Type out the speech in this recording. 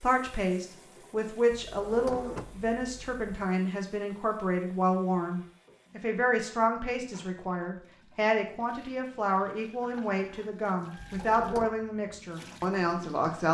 starch paste with which a little Venice turpentine has been incorporated while warm. If a very strong paste is required, add a quantity of flour equal in weight to the gum without boiling the mixture. 1 ounce of oxalic